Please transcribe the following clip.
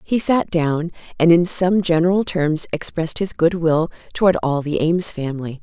He sat down and in some general terms expressed his goodwill toward all the Ames family.